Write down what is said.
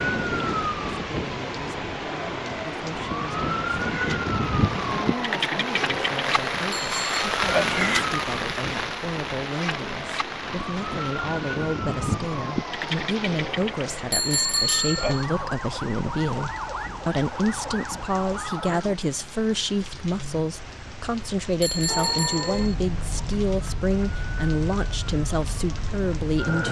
With literally all the world but a stare, and even an ogress had at least the shape and look of a human being. But an instant's pause, he gathered his fur-sheathed muscles, concentrated himself into one big steel spring, and launched himself superbly into